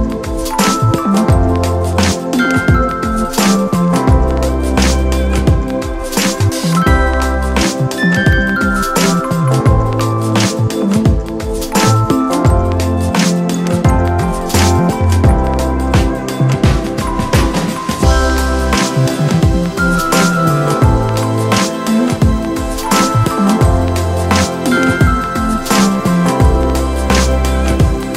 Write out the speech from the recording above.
(no speech)